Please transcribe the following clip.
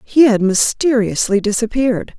He had mysteriously disappeared.